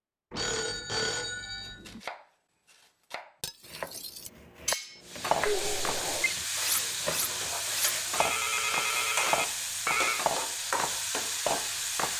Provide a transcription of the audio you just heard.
(no speech)